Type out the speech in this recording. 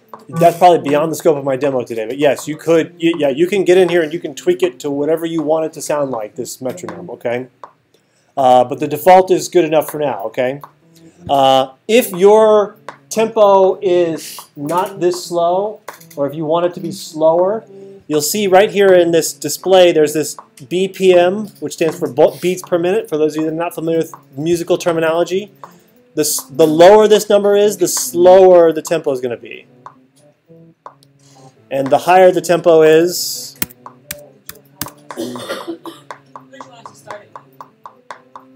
That's probably beyond the scope of my demo today, but yes, you could. Yeah, you can get in here and you can tweak it to whatever you want it to sound like, this metronome, okay? But the default is good enough for now, okay? If your tempo is not this slow, or if you want it to be slower, you'll see right here in this display there's this BPM, which stands for beats per minute, for those of you that are not familiar with musical terminology. The lower this number is, the slower the tempo is going to be. And the higher the tempo is...